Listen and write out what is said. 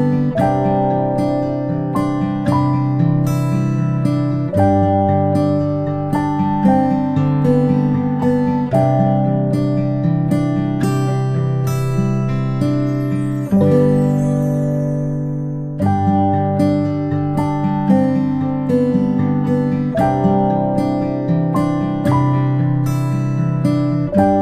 (no speech)